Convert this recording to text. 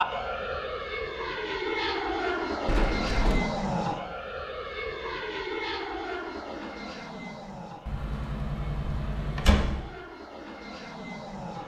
(no speech)